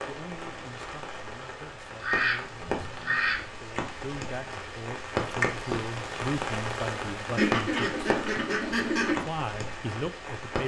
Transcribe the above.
Going back and forth between fields, movement by the Russian troops. While he looked at the